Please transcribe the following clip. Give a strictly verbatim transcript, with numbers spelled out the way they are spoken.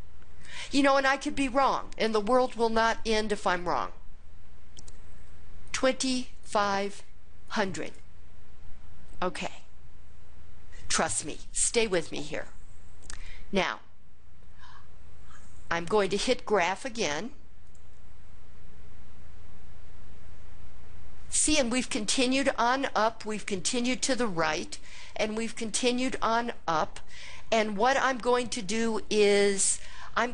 You know, and I could be wrong, and the world will not end if I'm wrong. twenty-five hundred. Okay. Trust me. Stay with me here. Now, I'm going to hit graph again. See, and we've continued on up, we've continued to the right, and we've continued on up. And what I'm going to do is